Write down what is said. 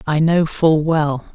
I know full well